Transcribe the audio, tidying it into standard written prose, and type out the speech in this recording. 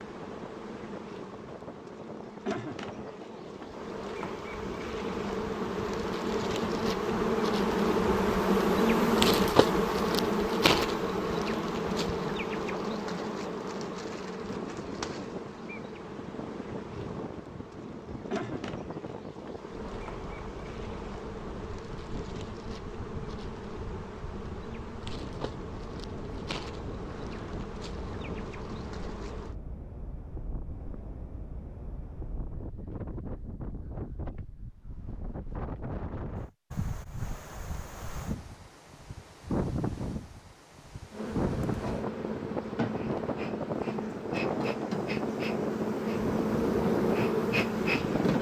(no speech)